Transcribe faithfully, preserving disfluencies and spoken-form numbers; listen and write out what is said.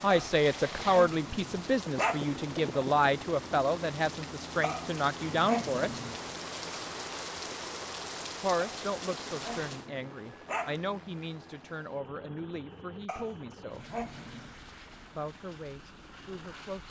I say it's a cowardly piece of business for you to give the lie to a fellow that hasn't the strength to knock you down for it." "Horace, don't look so sternly angry. I know he means to turn over a new leaf, for he told me so." About her waist, drew her close